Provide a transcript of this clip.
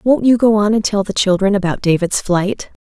Won't you go on and tell the children about David's flight?